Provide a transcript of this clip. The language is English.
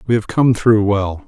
We have come through well.